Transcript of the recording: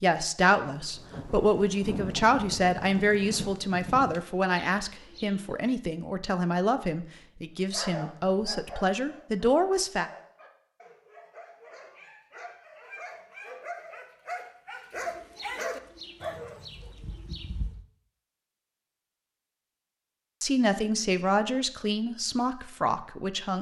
Yes, doubtless. But what would you think of a child who said, I am very useful to my father, for when I ask him for anything or tell him I love him, it gives him, oh, such pleasure? The door was fat. See nothing save Roger's clean smock frock, which hung